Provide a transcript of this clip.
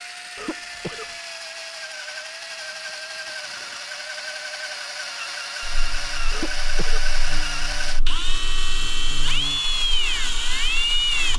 (no speech)